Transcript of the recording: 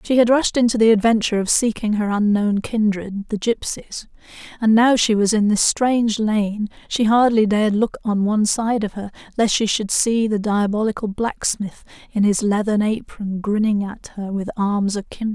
She had rushed into the adventure of seeking her unknown kindred, the gypsies, and now she was in this strange lane. She hardly dared look on one side of her, lest she should see the diabolical blacksmith in his leathern apron grinning at her with arms akimbo.